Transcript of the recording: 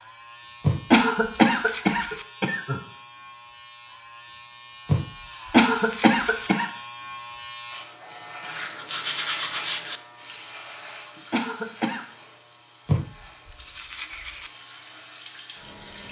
(no speech)